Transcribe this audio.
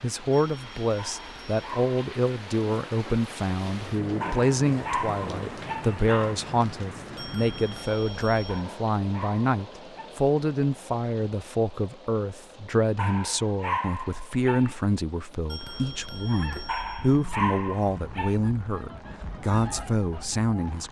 His hoard of bliss, that old ill-doer open found, who, blazing at twilight, the barrows haunteth, naked foe dragon flying by night. Folded in fire, the folk of earth dread him sore. With fear and frenzy were filled, each one, who from the wall that wailing heard, God's foe sounding his